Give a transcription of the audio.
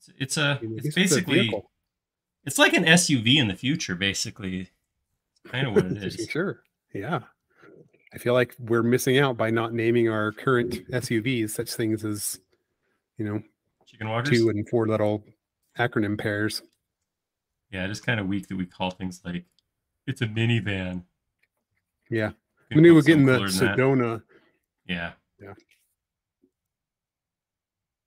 It's basically it's like an SUV in the future, basically. Kind of what it is. Sure. Yeah. I feel like we're missing out by not naming our current SUVs such things as, you know, chicken walkers, 2 and 4 little acronym pairs. Yeah, it is kind of weak that we call things like it's a minivan. Yeah. We knew we're getting the Sedona. Yeah. Yeah.